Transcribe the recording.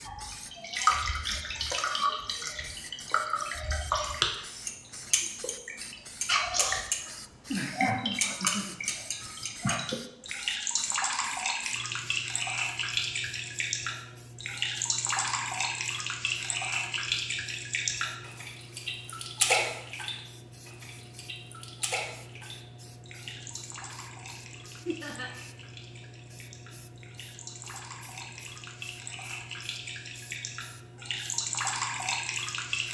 (no speech)